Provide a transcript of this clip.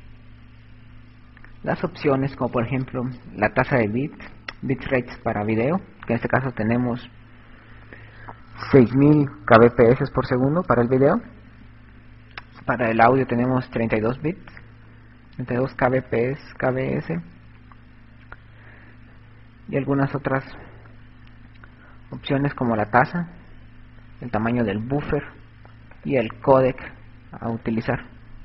Las opciones como por ejemplo la tasa de bitrates para video, que en este caso tenemos 6000 kbps por segundo para el video. Para el audio tenemos 32 bits, 32 kbps y algunas otras opciones como la tasa, el tamaño del buffer y el códec a utilizar.